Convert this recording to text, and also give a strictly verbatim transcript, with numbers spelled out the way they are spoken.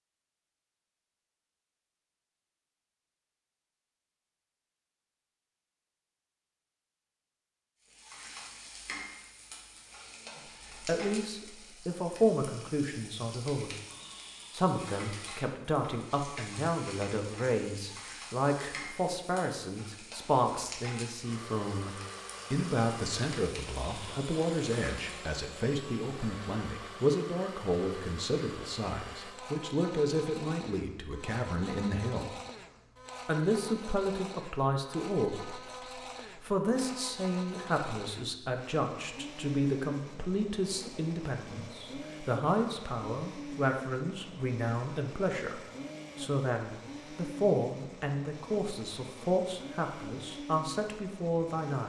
At least, if our former conclusions are to hold. Some of them kept darting up and down the ladder of rays, like phosphorescent sparks in the sea foam. In about the center of the bluff, at the water's edge, as it faced the open Atlantic, was a dark hole of considerable size, which looked as if it might lead to a cavern in the hill. And this superlative applies to all. For this same happiness is adjudged to be the completest independence, the highest power, reverence, renown, and pleasure. So then, the form and the causes of false happiness are set before thine eye.